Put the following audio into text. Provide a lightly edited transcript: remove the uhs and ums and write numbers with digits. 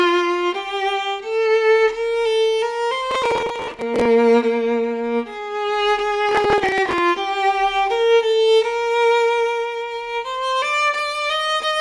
(no speech)